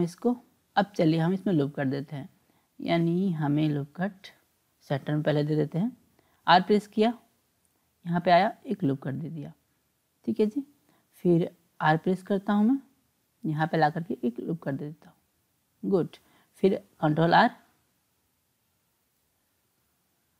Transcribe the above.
इसको अब चलिए हम इसमें लूप कट देते हैं, यानी हमें लूप कट सेंटर में पहले दे देते हैं। R प्रेस किया, यहाँ पे आया, एक लूप कट दे दिया, ठीक है जी। फिर R प्रेस करता हूँ मैं, यहाँ पे ला करके एक लूप कट दे देता हूँ, गुड। फिर Ctrl R,